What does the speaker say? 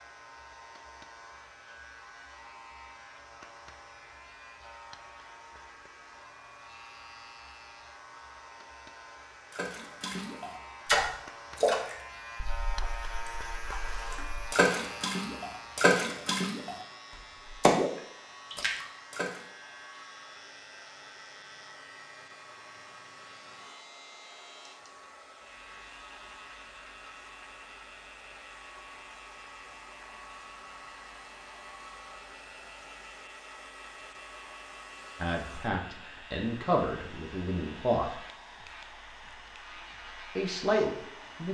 Add packed and covered with a linen cloth. A slightly